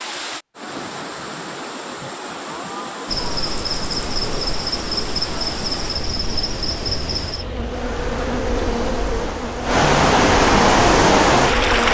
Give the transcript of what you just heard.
(no speech)